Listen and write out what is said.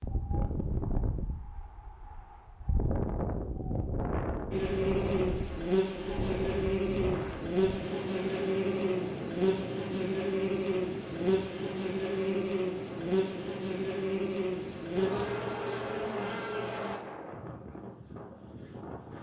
(no speech)